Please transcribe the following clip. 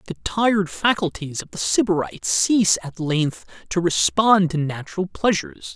The tired faculties of the Sybarites cease at length to respond to natural pleasures.